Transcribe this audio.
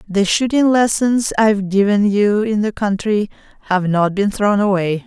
The shooting lessons I've given you in the country have not been thrown away.